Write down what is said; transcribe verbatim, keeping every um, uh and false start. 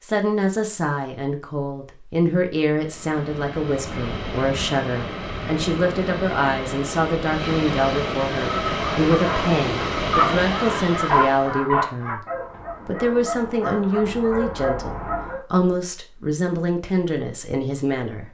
Sudden as a sigh, and cold. In her ear it sounded like a whisper or a shudder, and she lifted up her eyes and saw the darkening dell before her, and with a pang the dreadful sense of reality returned. But there was something unusually gentle, almost resembling tenderness, in his manner.